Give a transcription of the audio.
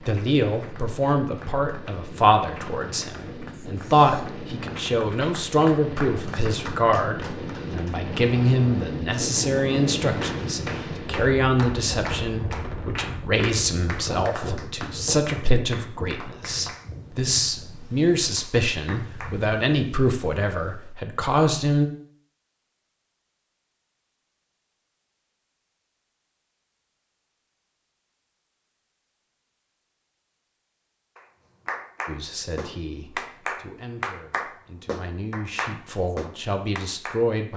Galileo performed the part of a father towards him, and thought he could show no stronger proof of his regard than by giving him the necessary instructions to carry on the deception which had raised himself to such a pitch of greatness. This mere suspicion, without any proof whatever, had caused him said he, to enter into my new sheepfold shall be destroyed